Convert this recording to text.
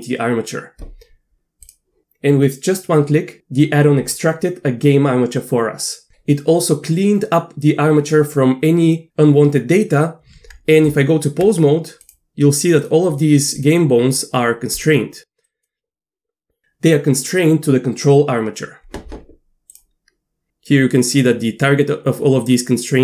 the armature. And with just one click, the add-on extracted a game armature for us. It also cleaned up the armature from any unwanted data. And if I go to pose mode, you'll see that all of these game bones are constrained. They are constrained to the control armature. Here you can see that the target of all of these constraints